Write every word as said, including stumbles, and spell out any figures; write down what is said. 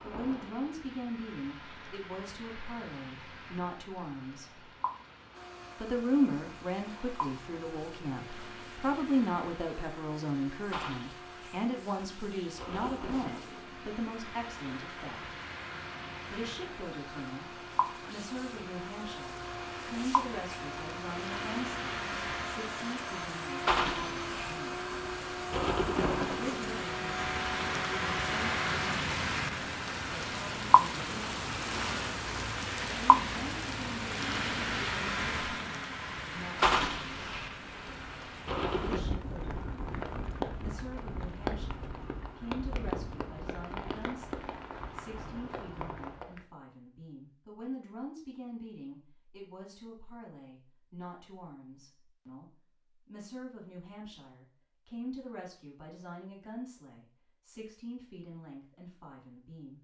But when the drums began beating, it was to a parley, not to arms. But the rumor ran quickly through the whole camp, probably not without Pepperrell's own encouragement, and at once produced not a panic, but the most excellent effect. But a shipbuilder colonel, Monsieur de New Hampshire, came to the rescue of Ronald Hansen, sixteen feet in height. Began beating, it was to a parley, not to arms. Messerve of New Hampshire came to the rescue by designing a gun sleigh, sixteen feet in length and five in the beam.